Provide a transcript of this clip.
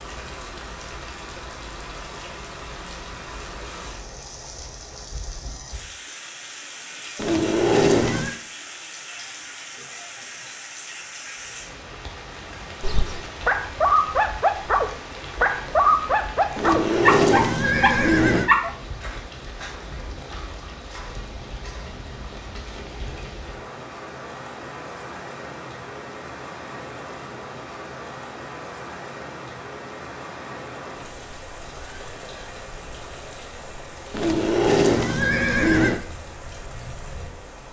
(no speech)